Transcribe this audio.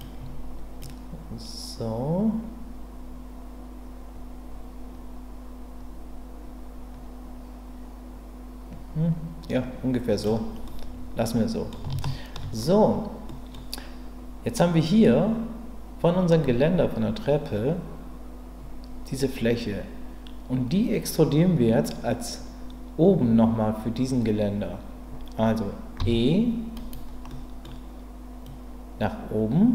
So. Ja, ungefähr so. Lassen wir so. So, jetzt haben wir hier von unserem Geländer, von der Treppe, diese Fläche. Und die extrudieren wir jetzt als oben nochmal für diesen Geländer. Also E nach oben.